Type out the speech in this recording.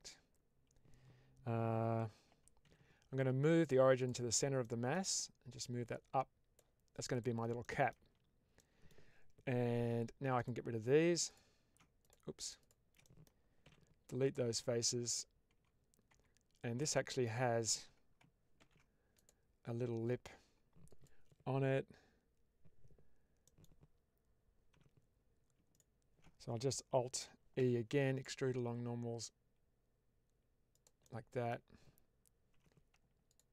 I'm going to move the origin to the center of the mass and just move that up. That's going to be my little cap. And now I can get rid of these. Oops. Delete those faces. And this actually has a little lip on it. So I'll just Alt-E again, extrude along normals like that.